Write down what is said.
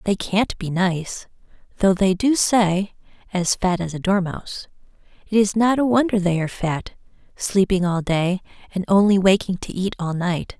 They can't be nice, though they do say, as fat as a dormouse. It is not a wonder they are fat, sleeping all day and only waking to eat all night.